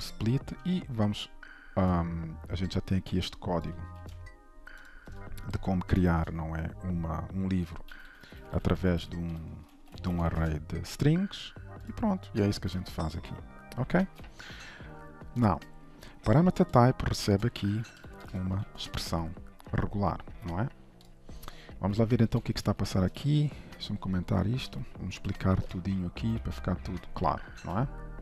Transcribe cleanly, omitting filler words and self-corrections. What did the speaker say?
split e vamos, a gente já tem aqui este código de como criar, não é, um livro através de um array de strings e pronto, e é isso que a gente faz aqui, ok? Now, parameter type recebe aqui uma expressão regular, não é? Vamos lá ver então o que está a passar aqui. Deixa-me comentar isto, vamos explicar tudinho aqui para ficar tudo claro, não é?